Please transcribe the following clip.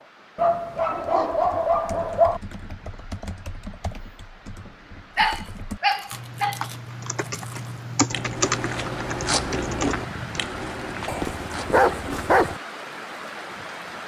(no speech)